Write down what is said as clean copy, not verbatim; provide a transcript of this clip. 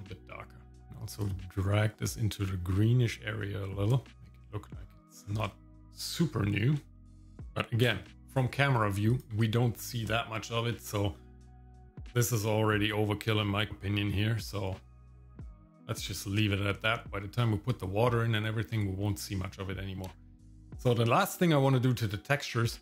a bit darker. Also drag this into the greenish area a little, make it look like it's not super new. But again, from camera view, we don't see that much of it. So this is already overkill in my opinion here. So let's just leave it at that. By the time we put the water in and everything, we won't see much of it anymore. So the last thing I want to do to the textures